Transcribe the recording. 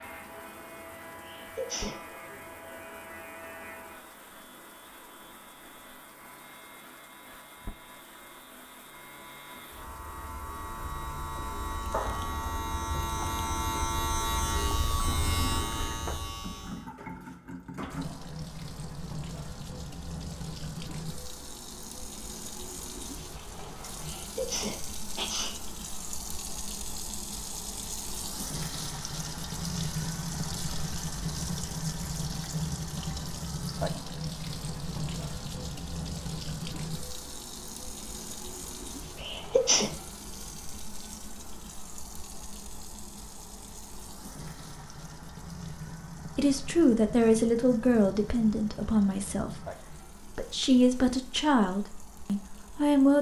It is true that there is a little girl dependent upon myself, but she is but a child. I am well